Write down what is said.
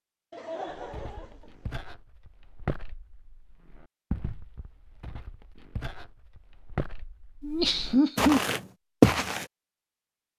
(no speech)